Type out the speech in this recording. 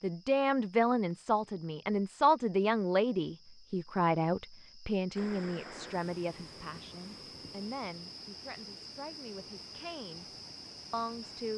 The damned villain insulted me and insulted the young lady, he cried out, panting in the extremity of his passion. And then he threatened to strike me with his cane. Belongs to